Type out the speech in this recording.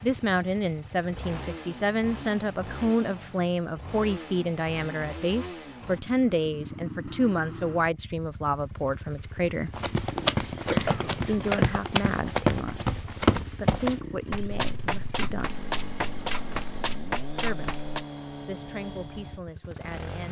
This mountain, in 1767, sent up a cone of flame of 40 feet in diameter at base. For 10 days and for 2 months, a wide stream of lava poured from its crater. I think you went half mad, Kayla. But think what you may must be done. Servants. This tranquil peacefulness was at an end.